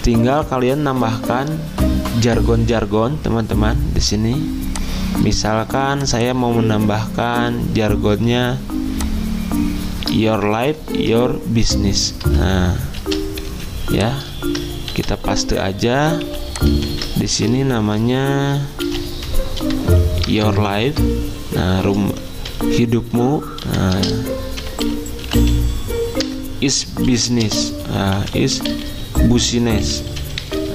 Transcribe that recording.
Tinggal kalian nambahkan jargon-jargon teman-teman di sini. Misalkan saya mau menambahkan jargonnya your life, your business. Nah, ya, kita paste aja. Di sini namanya your life. Nah, hidupmu. Nah, is business. Nah, is business.